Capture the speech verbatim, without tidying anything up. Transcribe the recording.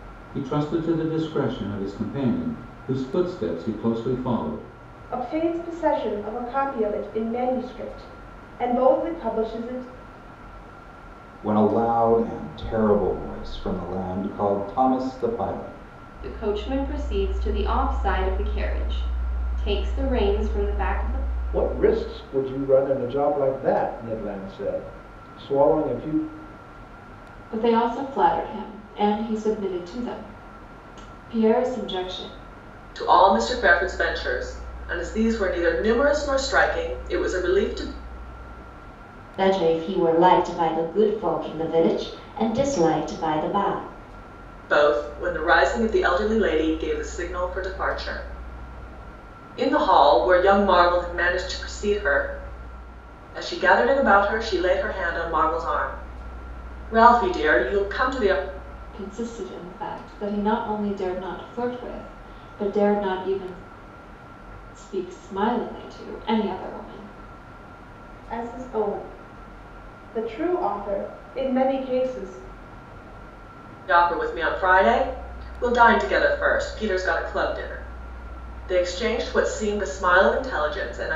He trusted to the discretion of his companion, whose footsteps he closely followed, obtains possession of a copy of it in manuscript, and boldly publishes it, when a loud and terrible voice from the land called Thomas the pilot. The coachman proceeds to the off side of the carriage, takes the reins from the back of the... What risks would you run in a job like that, Ned Land said, swallowing a few... But they also flattered him, and he submitted to them. Pierre's subjection to all Mister Fairford's ventures, and as these were neither numerous nor striking, it was a relief to... Better if he were liked by the good folk in the village, and disliked by the bad. Both, when the rising of the elderly lady gave the signal for departure. In the hall, where young Marvel had managed to precede her, as she gathered it about her, she laid her hand on Marvel's arm. Ralphie, dear, you'll come to the... Consisted in the fact that he not only dared not flirt with, but dared not even speak smilingly to any other woman as his own. The true author, in many cases. Opera with me on Friday? We'll dine together first. Peter's got a club dinner. They exchanged what seemed a smile of intelligence, and